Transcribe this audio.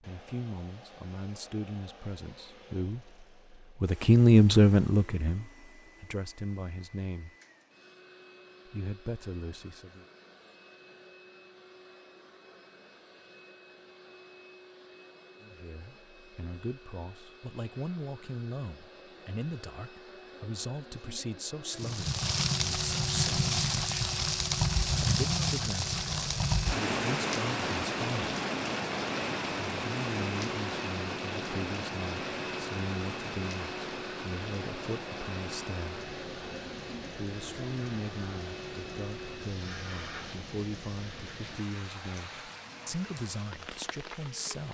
In a few moments a man stood in his presence, who, with a keenly observant look at him, addressed him by his name. "You had better, Lucy," said he. Here, in her good prose, but like one walking alone, and in the dark, I resolved to proceed so slowly, and with such circumspection, that I did not advance far, when I once fell against fire. I was then in the monotonous room of the previous night, sitting near to the lamps, when I heard a foot upon the stair. He was a strongly made man, with dark curling hair, from 45 to 50 years of age. A single design to strip one's self